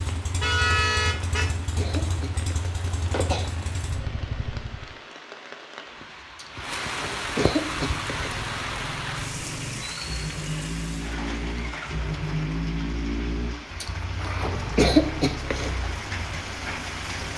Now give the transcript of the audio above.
(no speech)